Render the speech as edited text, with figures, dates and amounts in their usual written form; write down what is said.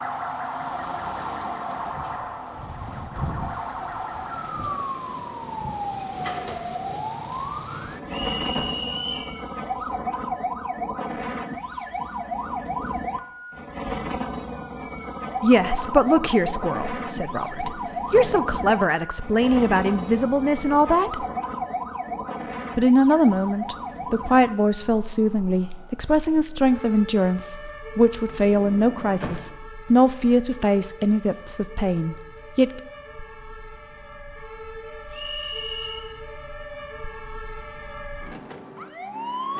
Yes, but look here, Squirrel, said Robert. You're so clever at explaining about invisibleness and all that. But in another moment, the quiet voice fell soothingly, expressing a strength of endurance, which would fail in no crisis, nor fear to face any depths of pain. Yet